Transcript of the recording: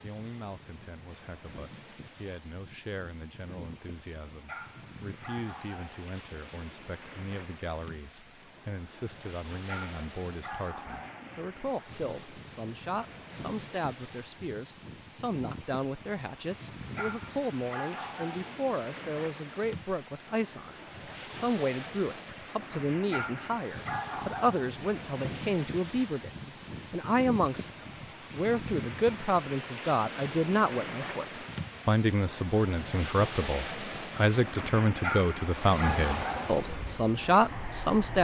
The only malcontent was Hecuba. He had no share in the general enthusiasm, refused even to enter or inspect any of the galleries, and insisted on remaining on board as Tartan. There were 12 killed, some shot, some stabbed with their spears, some knocked down with their hatchets. It was a cold morning, and before us there was a great brook with ice on it. Some waded through it, up to their knees and higher, but others went till they came to a beaver dam, and I amongst them, where through the good providence of God I did not wet my foot. Finding the subordinates incorruptible, Isaac determined to go to the fountainhead. Some shot, some stabbed.